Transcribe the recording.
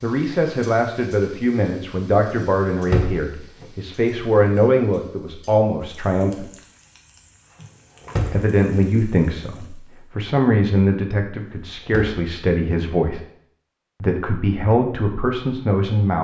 The recess had lasted but a few minutes when Dr. Barton reappeared. His face wore a knowing look that was almost triumphant. Evidently you think so. For some reason, the detective could scarcely steady his voice. That could be held to a person's nose and mouth.